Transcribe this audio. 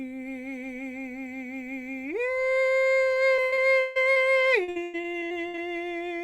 (no speech)